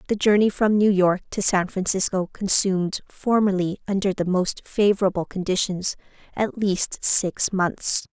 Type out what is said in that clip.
The journey from New York to San Francisco consumed, formerly under the most favorable conditions, at least 6 months.